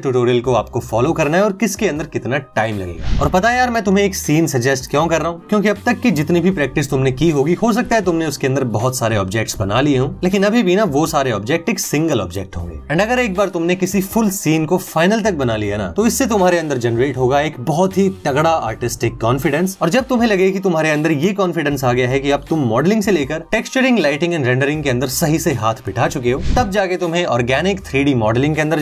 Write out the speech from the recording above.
Tutorial को आपको follow करना है और किसके अंदर कितना टाइम लगेगा। और पता है यार, मैं तुम्हें एक सीन सजेस्ट क्यों कर रहा हूँ, क्योंकि अब तक की जितनी भी प्रैक्टिस तुमने की होगी, हो सकता है तुमने उसके अंदर बहुत सारे ऑब्जेक्ट्स बना लिए हों, लेकिन अभी भी ना वो सारे ऑब्जेक्ट एक सिंगल ऑब्जेक्ट होंगे। एंड अगर एक बार तुमने किसी फुल सीन को फाइनल तक बना लिया ना, तो इससे तुम्हारे अंदर जनरेट होगा एक बहुत ही तगड़ा आर्टिस्टिक कॉन्फिडेंस। और जब तुम्हें लगे कि तुम्हारे अंदर ये कॉन्फिडेंस आ गया है कि अब तुम मॉडलिंग से लेकर टेक्सचरिंग, लाइटिंग एंड रेंडरिंग के अंदर सही से हाथ पिटा चुके हो, तब जाके तुम्हें ऑर्गेनिक 3D मॉडलिंग के अंदर